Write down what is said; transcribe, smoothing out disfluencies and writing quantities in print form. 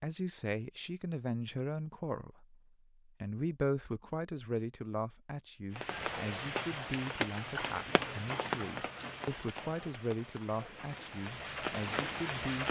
As you say, she can avenge her own quarrel, and we both were quite as ready to laugh at you as you could be to laugh at us, I assure you. Both were quite as ready to laugh at you as you could be